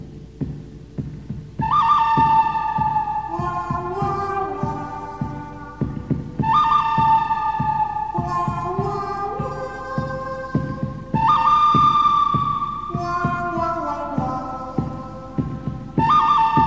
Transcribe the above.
(no speech)